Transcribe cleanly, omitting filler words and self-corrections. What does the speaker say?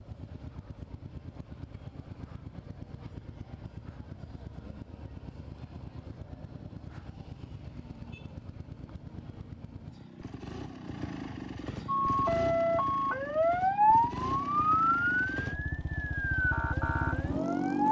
(no speech)